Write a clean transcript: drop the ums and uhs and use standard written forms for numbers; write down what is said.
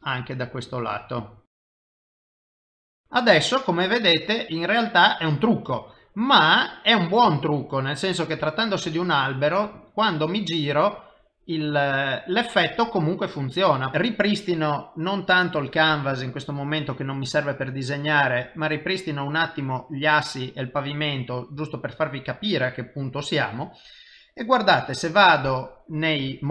anche da questo lato. Adesso, come vedete, in realtà è un trucco, ma è un buon trucco, nel senso che trattandosi di un albero, quando mi giro l'effetto comunque funziona. Ripristino non tanto il canvas in questo momento, che non mi serve per disegnare, ma ripristino un attimo gli assi e il pavimento, giusto per farvi capire a che punto siamo. E guardate, se vado nei